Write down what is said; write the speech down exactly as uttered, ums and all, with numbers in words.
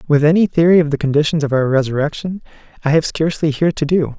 With any theory of the conditions of our resurrection, I have scarcely here to do.